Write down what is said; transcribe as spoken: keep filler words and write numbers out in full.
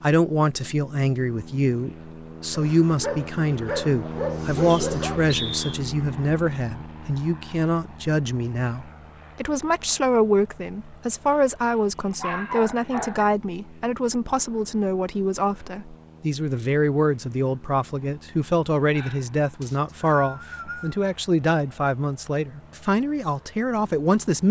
I don't want to feel angry with you, so you must be kinder too. I've lost a treasure such as you have never had, and you cannot judge me now. It was much slower work then. As far as I was concerned, there was nothing to guide me, and it was impossible to know what he was after. These were the very words of the old profligate, who felt already that his death was not far off, and who actually died five months later. Finery, I'll tear it off at once this